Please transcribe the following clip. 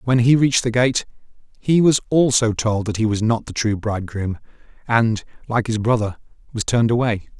When he reached the gate, he was also told that he was not the true bridegroom, and, like his brother, was turned away.